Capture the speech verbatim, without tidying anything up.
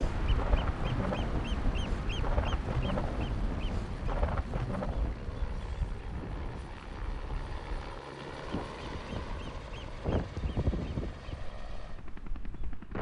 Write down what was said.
(no speech)